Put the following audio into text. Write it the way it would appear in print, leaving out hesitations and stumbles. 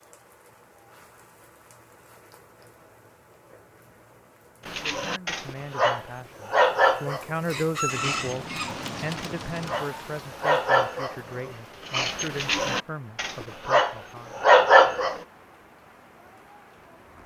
Return to command is impassioned. To encounter those of his equal, and to depend for his present safety and future greatness on the prudence and firmness of his personal conduct.